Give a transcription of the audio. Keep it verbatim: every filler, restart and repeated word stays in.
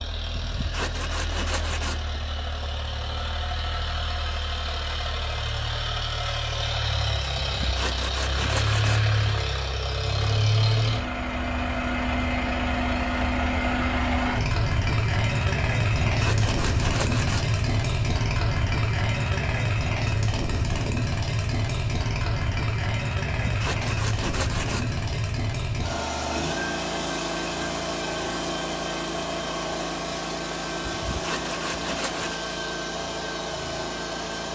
(no speech)